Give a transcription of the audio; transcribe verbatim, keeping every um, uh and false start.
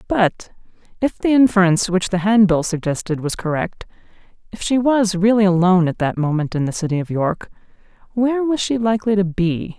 But if the inference which the handbill suggested was correct, if she was really alone at that moment in the city of York, where was she likely to be